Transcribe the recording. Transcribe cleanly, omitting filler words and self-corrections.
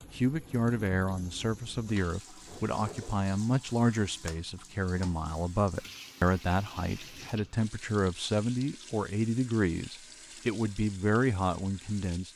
cubic yard of air on the surface of the Earth would occupy a much larger space if carried a mile above it. Air at that height had a temperature of 70 or 80 degrees. It would be very hot when condensed